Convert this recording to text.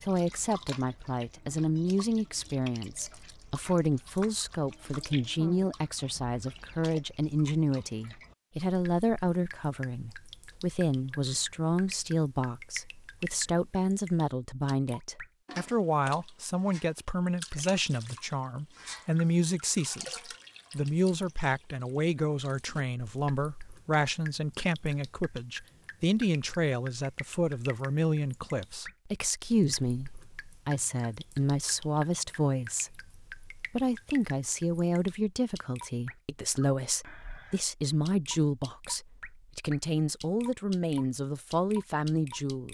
so I accepted my plight as an amusing experience, affording full scope for the congenial exercise of courage and ingenuity. It had a leather outer covering. Within was a strong steel box, with stout bands of metal to bind it. After a while, someone gets permanent possession of the charm, and the music ceases. The mules are packed, and away goes our train of lumber, rations, and camping equipage. The Indian Trail is at the foot of the Vermilion Cliffs. "Excuse me," I said in my suavest voice, "but I think I see a way out of your difficulty." "Take this, Lois. This is my jewel box. It contains all that remains of the Foley family jewels.